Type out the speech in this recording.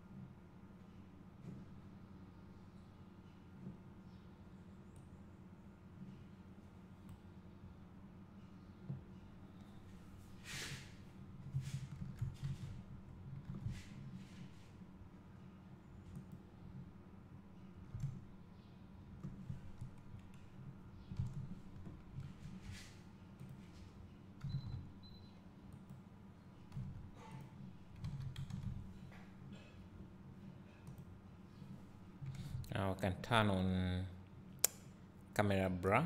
Now I can turn on camera bra.